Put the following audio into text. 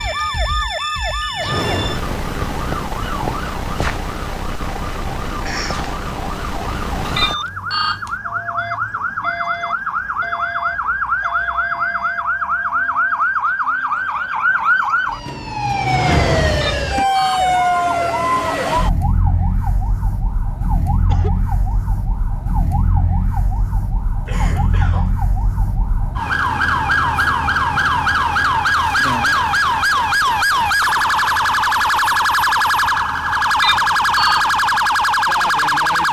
(no speech)